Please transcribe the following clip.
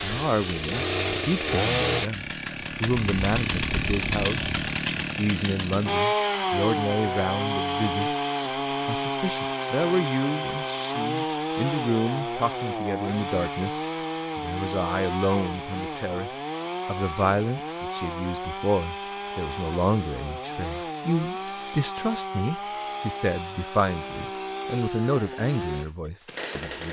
Marvin keeps it. To whom the management of the big house, the season in London, the ordinary round of visits, are sufficient. There were you and she in the room talking together in the darkness, and there was I alone upon the terrace. Of the violence which she had used before, there was no longer any trace. "You distrust me?" she said, defiantly, and with a note of anger in her voice.